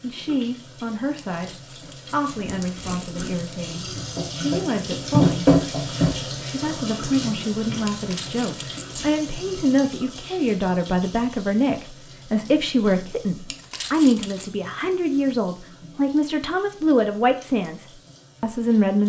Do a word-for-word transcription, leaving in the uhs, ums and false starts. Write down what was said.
And she, on her side, awfully unresponsive and irritating. She realized it fully. She got to the point where she wouldn't laugh at his jokes. I am pained to note that you carry your daughter by the back of her neck, as if she were a kitten. I mean to live to be a hundred years old, like Mister Thomas Blewett of White Sands. Classes in Redmond